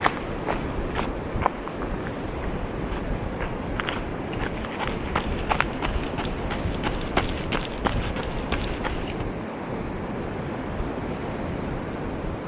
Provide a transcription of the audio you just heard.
(no speech)